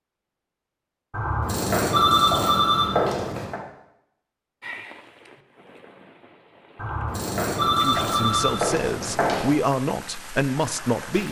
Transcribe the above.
Confucius himself says, we are not and must not be